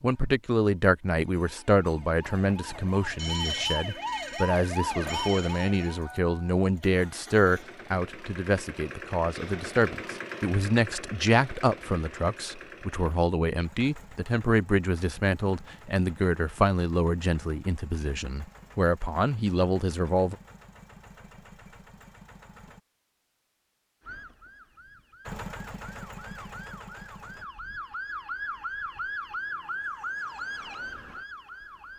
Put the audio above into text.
One particularly dark night, we were startled by a tremendous commotion in this shed, but as this was before the man-eaters were killed, no one dared stir out to investigate the cause of the disturbance. It was next jacked up from the trucks, which were hauled away empty, the temporary bridge was dismantled, and the girder finally lowered gently into position. Whereupon, he leveled his revolver.